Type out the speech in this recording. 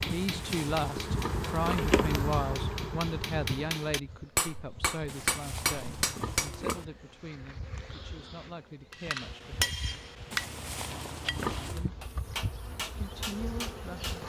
These two last, crying between whiles, wondered how the young lady could keep up so this last day, and settled it between them that she was not likely to care much for her. Continual rushes